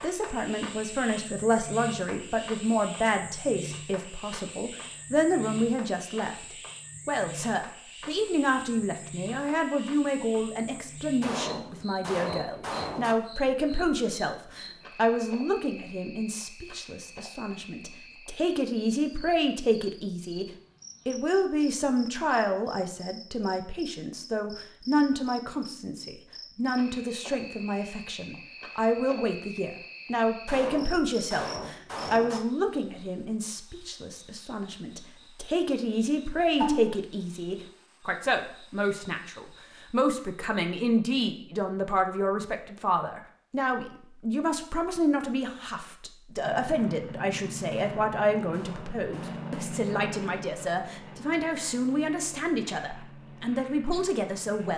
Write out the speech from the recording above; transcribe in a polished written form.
This apartment was furnished with less luxury, but with more bad taste, if possible, than the room we had just left. "Well, sir, the evening after you left me, I had what you may call an explanation with my dear girl. Now, pray compose yourself." I was looking at him in speechless astonishment. "Take it easy, pray take it easy." "It will be some trial," I said, "to my patience, though none to my constancy, none to the strength of my affection. I will wait the year. Now, pray compose yourself." I was looking at him in speechless astonishment. "Take it easy, pray take it easy." "Quite so. Most natural. Most becoming, indeed, on the part of your respected father. Now, you must promise me not to be offended, I should say, at what I am going to propose. It's delighted, my dear sir, to find how soon we understand each other, and that we pull together so well.